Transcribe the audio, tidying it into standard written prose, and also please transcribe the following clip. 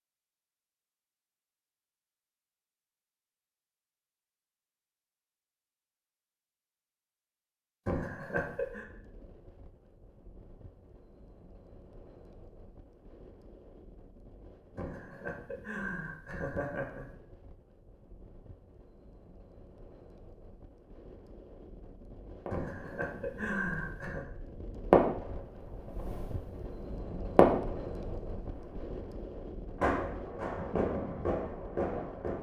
(no speech)